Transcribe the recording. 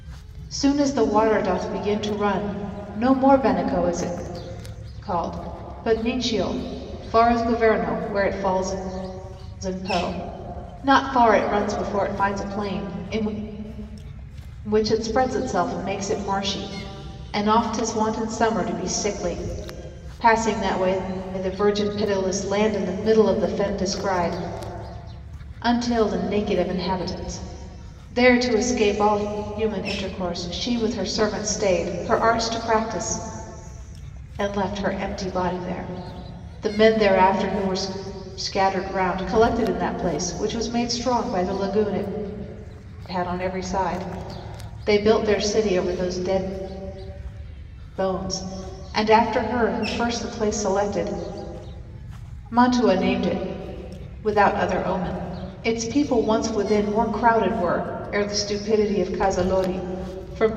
Soon as the water doth begin to run, no more Beneco is it called, but Mincio, far as Governo, where it falls in Po. Not far it runs before it finds a plain, in which it spreads itself and makes it marshy, and oft 'tis wont in summer to be sickly. Passing that way, the virgin pitiless land in the middle of the fen descried, untilled and naked of inhabitants. There to escape all human intercourse, she with her servants stayed, her arts to practice, and left her empty body there. The men thereafter who were scattered round, collected in that place, which was made strong by the lagoon it had on every side. They built their city over those dead bones, and after her who first the place selected, Mantua named it, without other omen. Its people once within more crowded were, ere the stupidity of Casalodi, from